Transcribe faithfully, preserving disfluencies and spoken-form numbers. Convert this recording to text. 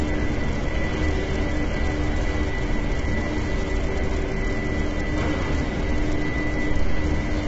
(no speech)